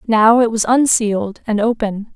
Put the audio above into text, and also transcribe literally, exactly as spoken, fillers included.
Now it was unsealed and open.